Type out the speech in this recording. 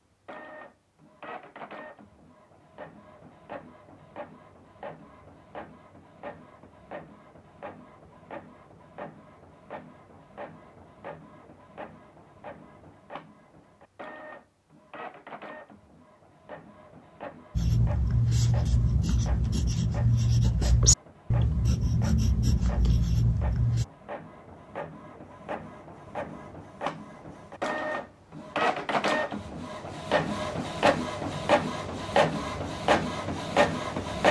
(no speech)